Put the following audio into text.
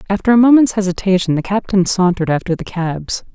After a moment's hesitation, the captain sauntered after the cabs.